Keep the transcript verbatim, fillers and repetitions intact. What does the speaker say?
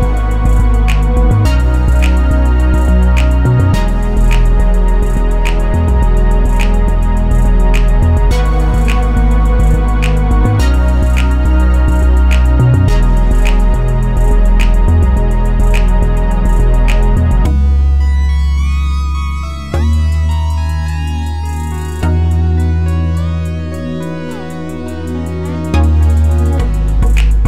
(no speech)